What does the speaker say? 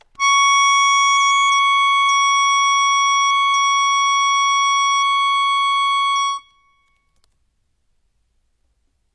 (no speech)